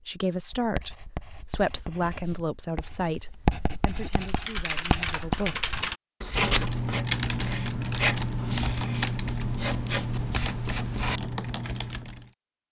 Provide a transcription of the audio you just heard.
She gave a start, swept the black envelopes out of sight, and pretended to be writing in a little book.